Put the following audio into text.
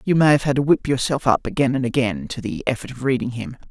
You may have had to whip yourself up again and again to the effort of reading him.